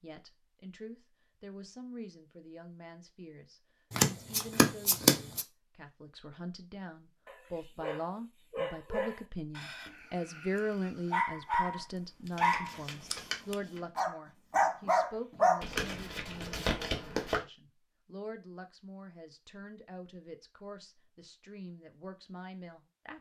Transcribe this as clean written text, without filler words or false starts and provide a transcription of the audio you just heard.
Yet, in truth, there was some reason for the young man's fears, since even in those days, Catholics were hunted down, both by law and by public opinion, as virulently as Protestant nonconformists. Lord Luxmore. He spoke from the English community passion. Lord Luxmore has turned out of its course the stream that works my mill.